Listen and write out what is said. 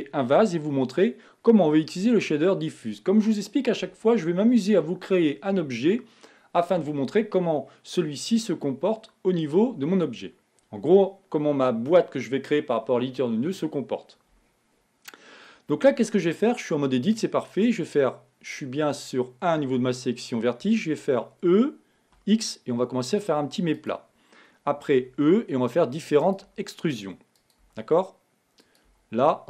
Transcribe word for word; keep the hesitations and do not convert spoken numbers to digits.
un vase et vous montrer comment on va utiliser le shader diffuse. Comme je vous explique à chaque fois, je vais m'amuser à vous créer un objet afin de vous montrer comment celui-ci se comporte au niveau de mon objet. En gros, comment ma boîte que je vais créer par rapport à l'éditeur de nœuds se comporte. Donc là, qu'est-ce que je vais faire? Je suis en mode edit, c'est parfait. Je vais faire, je suis bien sur un niveau de ma sélection vertige. Je vais faire E, X, et on va commencer à faire un petit méplat. Après E, et on va faire différentes extrusions. D'accord? Là,